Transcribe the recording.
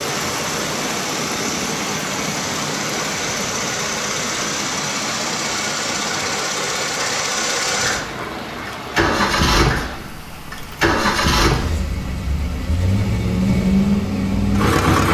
(no speech)